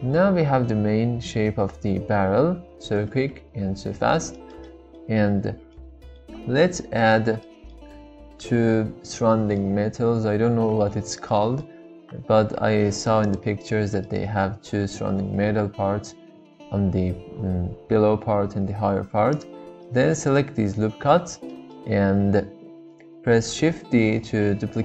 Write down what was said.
Now we have the main shape of the barrel, so quick and so fast. And let's add 2 surrounding metals. I don't know what it's called, but I saw in the pictures that they have 2 surrounding metal parts on the below part and the higher part. Then select these loop cuts and press Shift D to duplicate